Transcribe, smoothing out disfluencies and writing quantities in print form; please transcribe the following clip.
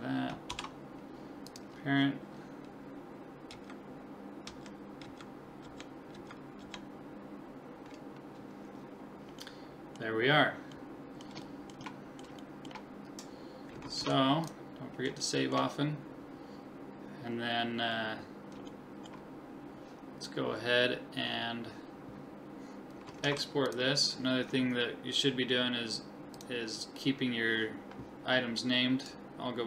that. Parent. There we are. So, don't forget to save often. And then let's go ahead and export this. Another thing that you should be doing is keeping your items named. I'll go